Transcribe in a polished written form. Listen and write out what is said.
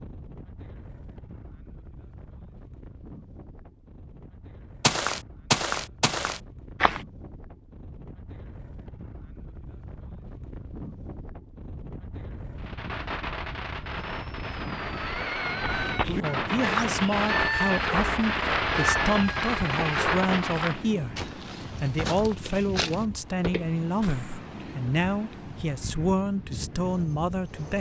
He has marked how often the stone Totterhouse runs over here, and the old fellow won't stand it any longer, and now he has sworn to stone mother to death.